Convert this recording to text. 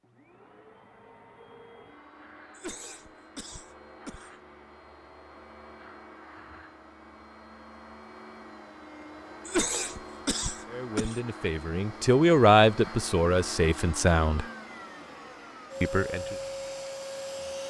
Wind and favoring till we arrived at Basora safe and sound. Keeper entered.